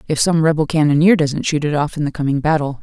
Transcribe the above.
If some rebel cannoneer doesn't shoot it off in the coming battle,